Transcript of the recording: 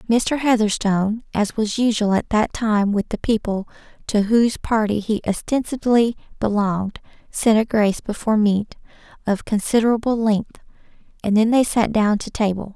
Mr. Heatherstone, as was usual at that time with the people to whose party he ostensibly belonged, said a grace before meat, of considerable length, and then they sat down to table.